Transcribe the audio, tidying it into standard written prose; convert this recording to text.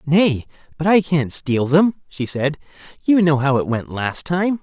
"Nay, but I can't steal them," she said. "You know how it went last time."